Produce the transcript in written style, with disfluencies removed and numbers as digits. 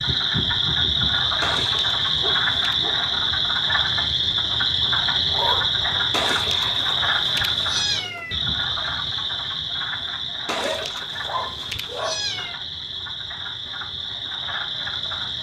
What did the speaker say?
(no speech)